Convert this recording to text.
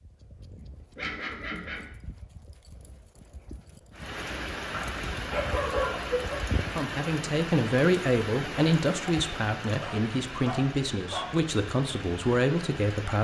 From having taken a very able and industrious partner in his printing business, which the constables were able to get the